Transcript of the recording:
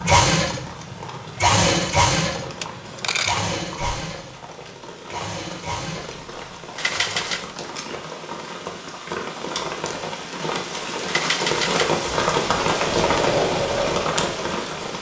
(no speech)